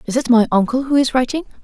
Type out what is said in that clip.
Is it my uncle who is writing?